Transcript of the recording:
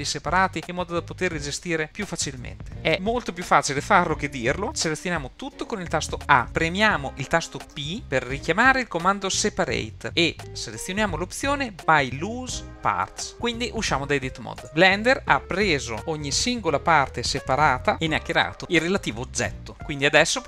separati in modo da poterli gestire più facilmente. È molto più facile farlo che dirlo. Selezioniamo tutto con il tasto A, premiamo il tasto P per richiamare il comando separate e selezioniamo l'opzione by loose parts, quindi usciamo da edit mode. Blender ha preso ogni singola parte separata e ne ha creato il relativo oggetto, quindi adesso